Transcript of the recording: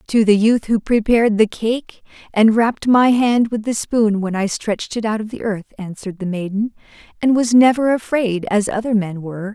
To the youth who prepared the cake and wrapped my hand with the spoon when I stretched it out of the earth, answered the maiden, and was never afraid as other men were,